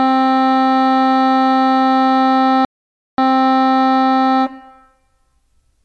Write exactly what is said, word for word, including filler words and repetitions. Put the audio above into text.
(no speech)